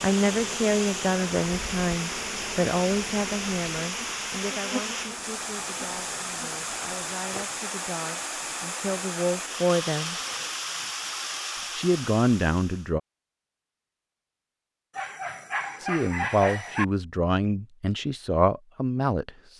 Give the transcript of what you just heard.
I never carry a gun of any kind, but always have a hammer, and if I wanted to sleep with the dog in the woods, I would ride up to the dog and kill the wolf for them. She had gone down to draw, while she was drawing, and she saw a mallet